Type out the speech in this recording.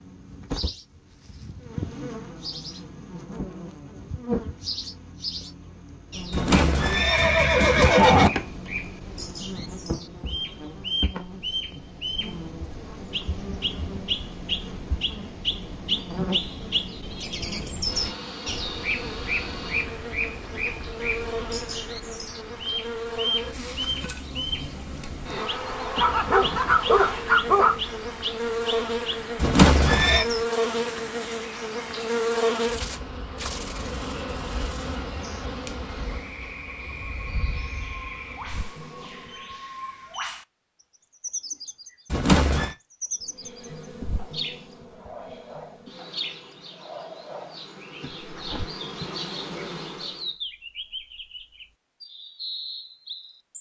(no speech)